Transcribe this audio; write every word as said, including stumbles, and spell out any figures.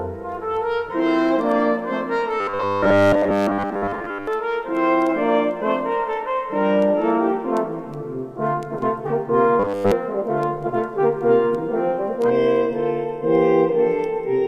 (no speech)